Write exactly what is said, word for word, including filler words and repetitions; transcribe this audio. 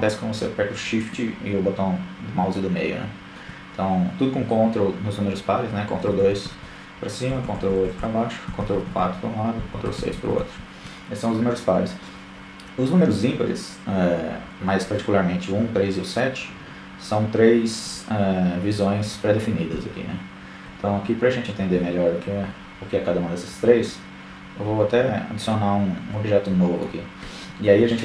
Acontece quando você aperta o Shift e o botão do mouse do meio, né? Então, tudo com Ctrl nos números pares, né? Ctrl dois para cima, Ctrl oito para baixo, Ctrl quatro para um lado, Ctrl seis para o outro. Esses são os números pares. Os números ímpares, é, mais particularmente o um, três e o sete, são três é, visões pré-definidas aqui, né? Então, aqui para a gente entender melhor o que, é, o que é cada uma dessas três, eu vou até adicionar um, um objeto novo aqui. E aí a gente